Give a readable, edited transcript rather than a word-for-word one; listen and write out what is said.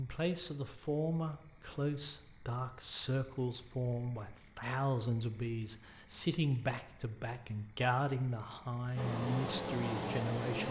In place of the former close dark circles formed by thousands of bees sitting back to back and guarding the high mystery of generation